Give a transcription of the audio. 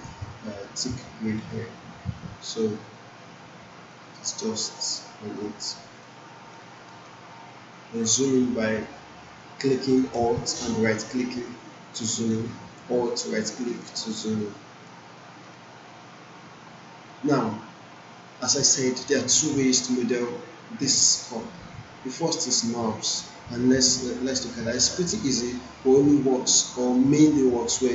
tick green hair. So it's just on it. Then zoom in by clicking Alt and right clicking to zoom in. Alt, right click to zoom in. Now, as I said, there are two ways to model this cup. The first is knobs, and let's look at that. It's pretty easy, but only works or mainly works when